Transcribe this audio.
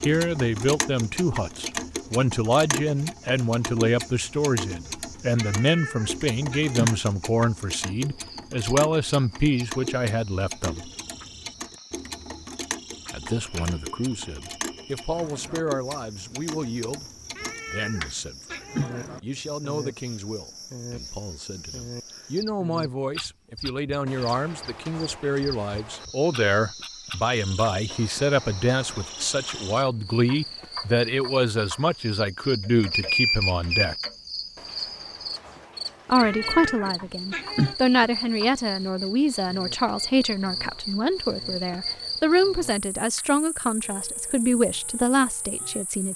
Here they built them 2 huts, one to lodge in and one to lay up their stores in. And the men from Spain gave them some corn for seed, as well as some peas which I had left them. At this, one of the crew said, "If Paul will spare our lives, we will yield." Then said Frederick, "You shall know the king's will." And Paul said to them, "You know my voice. If you lay down your arms, the king will spare your lives." Oh, there, by and by, he set up a dance with such wild glee that it was as much as I could do to keep him on deck. Already quite alive again, though neither Henrietta nor Louisa nor Charles Hayter nor Captain Wentworth were there, the room presented as strong a contrast as could be wished to the last state she had seen it